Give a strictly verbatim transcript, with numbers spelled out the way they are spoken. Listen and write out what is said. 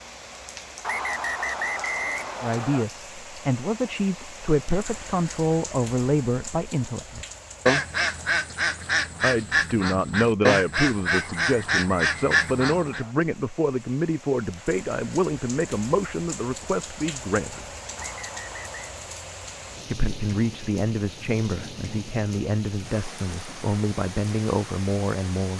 ideas, and was achieved through a perfect control over labor by intellect. I do not know that I approve of the suggestion myself, but in order to bring it before the committee for debate, I am willing to make a motion that the request be granted. Occupant can reach the end of his chamber as he can the end of his destiny, only by bending over more and more.